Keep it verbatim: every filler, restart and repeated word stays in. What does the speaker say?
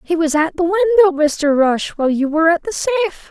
He was at the window, Mister Rush, while you were at the safe.